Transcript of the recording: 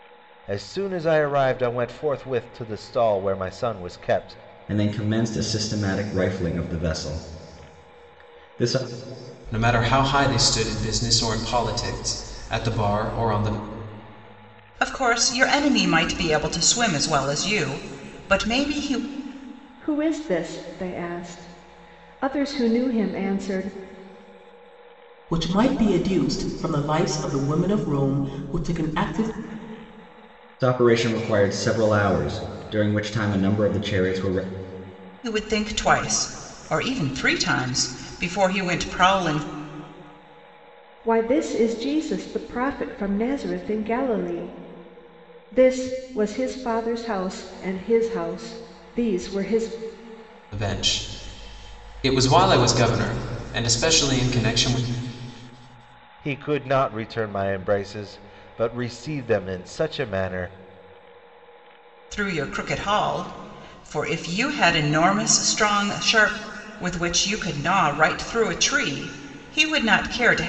As soon as I arrived, I went forthwith to the stall where my son was kept, and then commenced a systematic rifling of the vessel. No matter how high they stood in business or in politics, at the bar or on the... Of course, your enemy might be able to swim as well as you, but maybe he... Who is this? They asked. Others who knew him answered, which might be adduced from the lives of the women of Rome who took an active... This operation required several hours, during which time a number of the chariots were... He would think twice, or even 3 times, before he went prowling. Why, this is Jesus, the prophet from Nazareth in Galilee. This was his father's house and his house. These were his... The bench. It was while I was governor, and especially in connection with... He could not return my embraces, but received them in such a manner... Through your crooked hall, for if you had enormous, strong, sharp, with which you could gnaw right through a tree, he would not care to